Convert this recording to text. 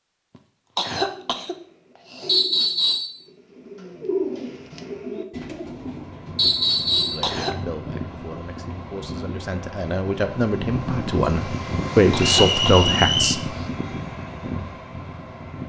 For the Mexican forces under Santa Anna, which outnumbered him 5-1, ready to assault the Belt Hats.